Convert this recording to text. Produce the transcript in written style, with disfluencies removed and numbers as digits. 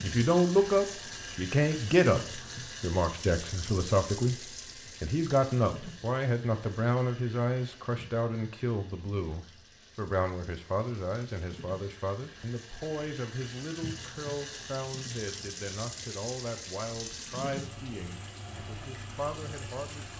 If you don't look up, you can't get up, remarks Jackson philosophically. And he's gotten up. Why had not the brown of his eyes crushed out and killed the blue? For brown were his father's eyes and his father's father's. In the poise of his little curled crowned head did there not sit all that wild tribe being which his father had hardly